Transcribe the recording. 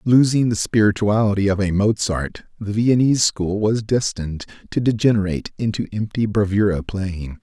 Losing the spirituality of a Mozart, the Viennese school was destined to degenerate into empty bravura playing.